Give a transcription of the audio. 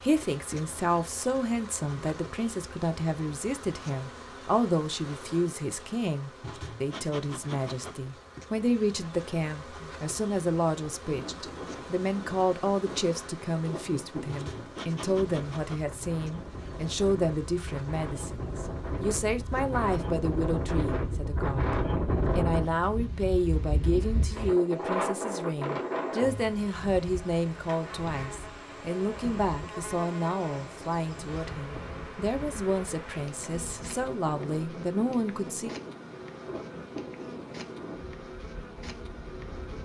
He thinks himself so handsome that the princess could not have resisted him, although she refused his king, they told his majesty. When they reached the camp, as soon as the lodge was pitched, the man called all the chiefs to come and feast with him, and told them what he had seen, and showed them the different medicines. "You saved my life by the willow tree," said the god, "and I now repay you by giving to you the princess's ring." Just then he heard his name called twice, and looking back he saw an owl flying toward him. There was once a princess so lovely that no one could see